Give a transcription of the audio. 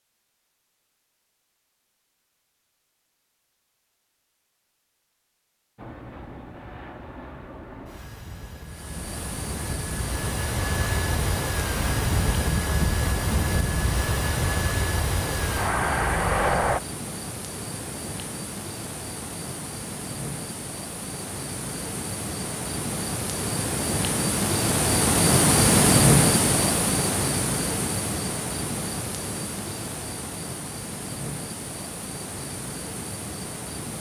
(no speech)